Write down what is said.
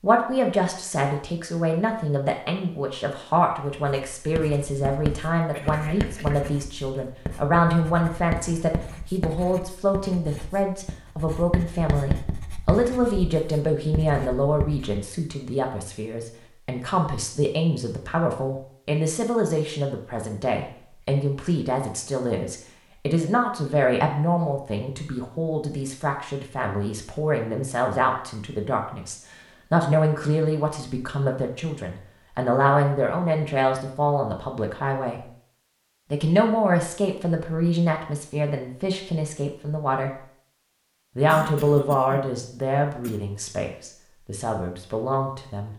What we have just said takes away nothing of the anguish of heart which one experiences every time that one meets one of these children, around whom one fancies that he beholds floating the threads of a broken family. A little of Egypt and Bohemia and the lower regions suited the upper spheres, encompassed the aims of the powerful. In the civilization of the present day, incomplete as it still is, it is not a very abnormal thing to behold these fractured families pouring themselves out into the darkness, not knowing clearly what has become of their children, and allowing their own entrails to fall on the public highway. They can no more escape from the Parisian atmosphere than fish can escape from the water. The outer boulevard is their breathing space. The suburbs belong to them.